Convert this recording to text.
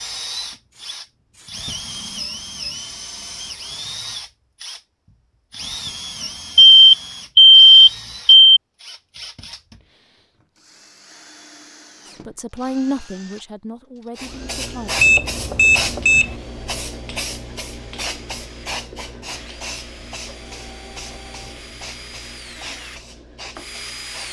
but supplying nothing which had not already been supplied.